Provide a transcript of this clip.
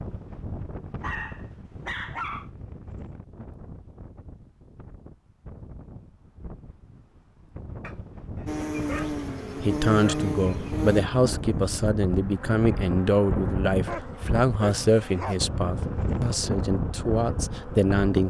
He turned to go, but the housekeeper, suddenly becoming endowed with life, flung herself in his path. Sergeant towards the landing